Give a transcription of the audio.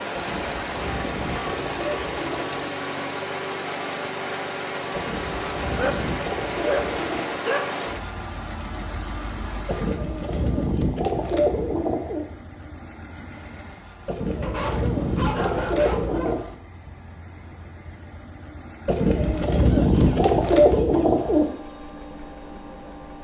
(no speech)